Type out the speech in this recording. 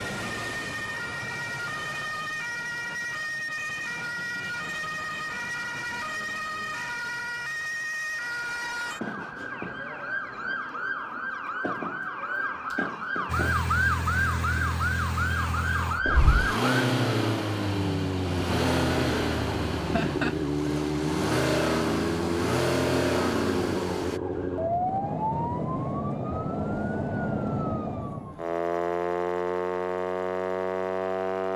(no speech)